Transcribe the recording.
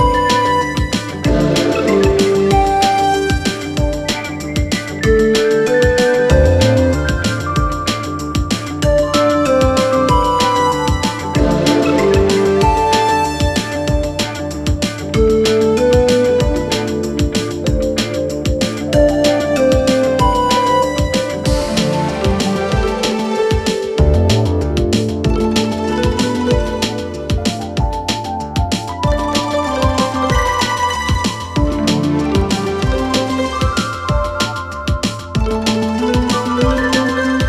(no speech)